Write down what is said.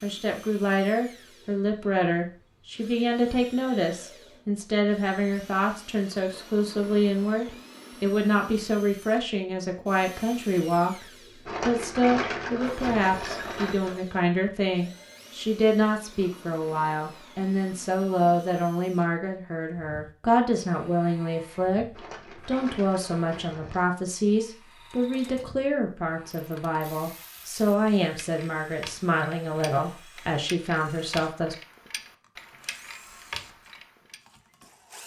Her step grew lighter, her lip redder. She began to take notice. Instead of having her thoughts turn so exclusively inward, it would not be so refreshing as a quiet country walk, but still it would perhaps be doing a kinder thing. She did not speak for a while, and then so low that only Margaret heard her. God does not willingly afflict. Don't dwell so much on the prophecies, but read the clearer parts of the Bible. So I am, said Margaret, smiling a little, as she found herself thus